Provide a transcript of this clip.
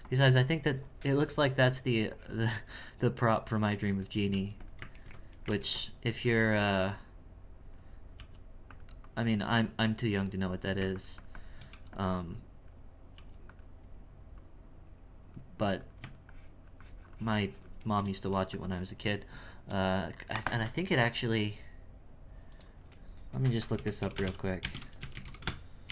Besides, I think that it looks like that's the prop for My Dream of Jeannie, which if you're I mean, I'm too young to know what that is, but my mom used to watch it when I was a kid, and I think it actually, let me just look this up real quick.